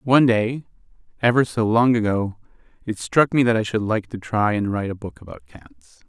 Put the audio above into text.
One day, ever so long ago, it struck me that I should like to try and write a book about cats.